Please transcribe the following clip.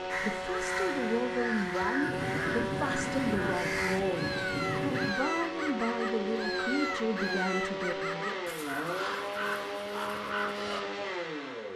The faster the wolverine ran, the faster the rat roared. And by and by the little creature began to get